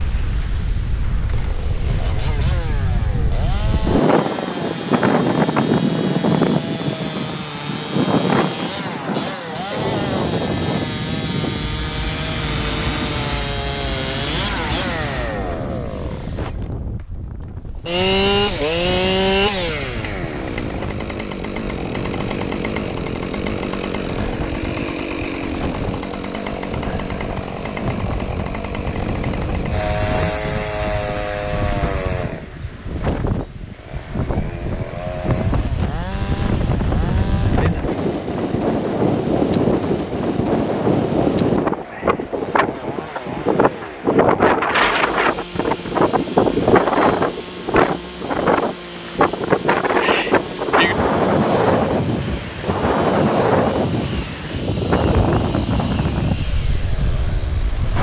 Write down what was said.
(no speech)